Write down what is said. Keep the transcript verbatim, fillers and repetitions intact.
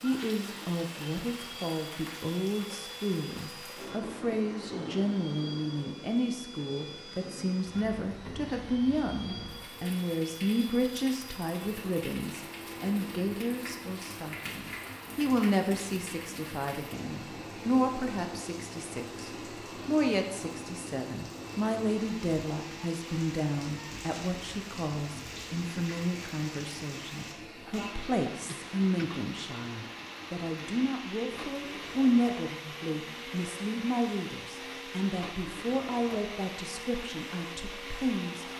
He is of what is called the old school, a phrase generally meaning any school that seems never to have been young, and wears knee breeches tied with ribbons, and gaiters or stockings. He will never see sixty-five again, nor perhaps sixty-six, nor yet sixty-seven. My Lady Dedlock has been down at what she calls, in familiar conversation, her place in Lincolnshire, that I do not willfully or negatively mislead my readers, and that before I wrote that description I took pains